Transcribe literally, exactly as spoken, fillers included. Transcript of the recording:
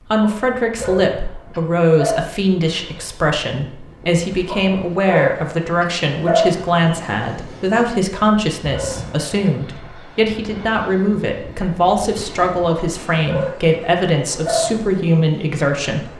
On Frederick's lip arose a fiendish expression as he became aware of the direction which his glance had, without his consciousness, assumed. Yet he did not remove it. Convulsive struggle of his frame gave evidence of superhuman exertion.